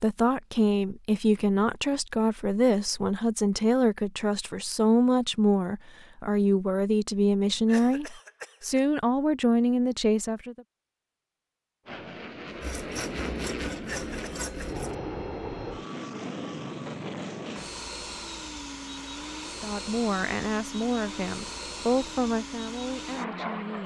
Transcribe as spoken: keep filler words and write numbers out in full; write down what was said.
The thought came, if you cannot trust God for this when Hudson Taylor could trust for so much more, are you worthy to be a missionary? Soon all were joining in the chase after the... God more and ask more of him, both for my family and the Chinese.